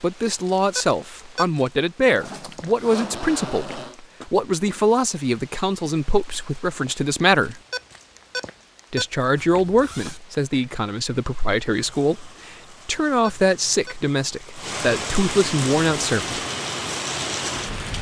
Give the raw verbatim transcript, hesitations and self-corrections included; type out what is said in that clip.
But this law itself, on what did it bear? What was its principle? What was the philosophy of the councils and popes with reference to this matter? Discharge your old workman, says the economist of the proprietary school. Turn off that sick domestic, that toothless and worn-out servant.